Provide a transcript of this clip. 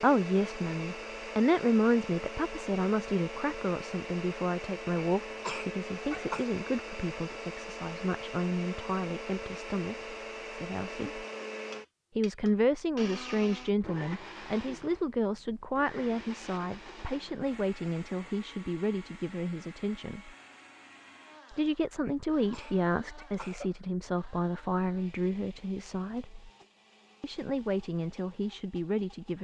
Oh yes, Mummy. And that reminds me that Papa said I must eat a cracker or something before I take my walk, because he thinks it isn't good for people to exercise much on an entirely empty stomach, said Elsie. He was conversing with a strange gentleman, and his little girl stood quietly at his side, patiently waiting until he should be ready to give her his attention. "Did you get something to eat?" he asked, as he seated himself by the fire and drew her to his side. Patiently waiting until he should be ready to give her